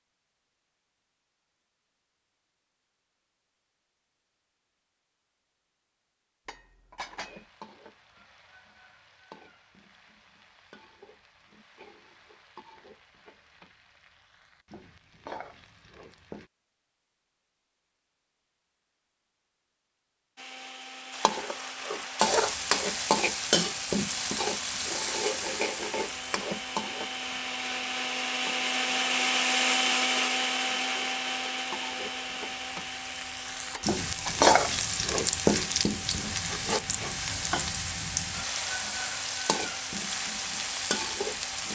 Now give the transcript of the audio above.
(no speech)